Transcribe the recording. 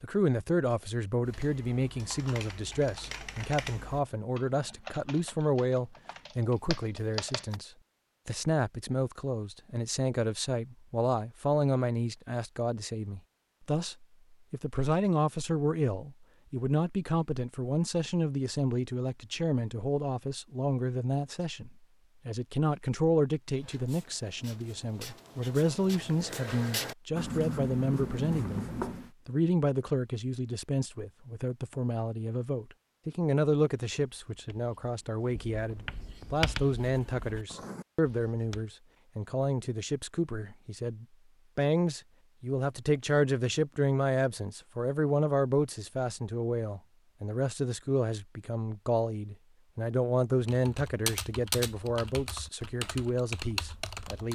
The crew in the third officer's boat appeared to be making signals of distress, and Captain Coffin ordered us to cut loose from our whale and go quickly to their assistance. With a snap, its mouth closed, and it sank out of sight, while I, falling on my knees, asked God to save me. Thus, if the presiding officer were ill, it would not be competent for one session of the Assembly to elect a chairman to hold office longer than that session, as it cannot control or dictate to the next session of the Assembly, where the resolutions have been just read by the member presenting them. The reading by the clerk is usually dispensed with, without the formality of a vote. Taking another look at the ships which had now crossed our wake, he added, "Blast those Nantucketers," observed their maneuvers, and calling to the ship's cooper, he said, "Bangs, you will have to take charge of the ship during my absence, for every one of our boats is fastened to a whale, and the rest of the school has become galleyed, and I don't want those Nantucketers to get there before our boats secure 2 whales apiece, at least."